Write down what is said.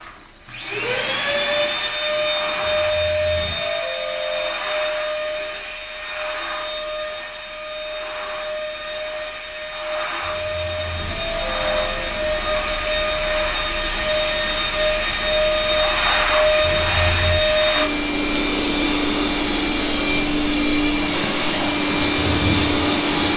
(no speech)